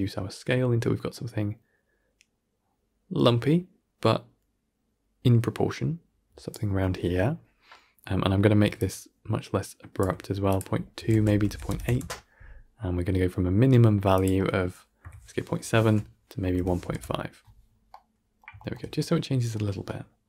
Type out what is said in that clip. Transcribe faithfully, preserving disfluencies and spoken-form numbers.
use our scale until we've got something lumpy, but in proportion, something around here. Um, and I'm going to make this much less abrupt as well, zero point two maybe to zero point eight. And we're going to go from a minimum value of, let's get zero point seven to maybe one point five. There we go, just so it changes a little bit.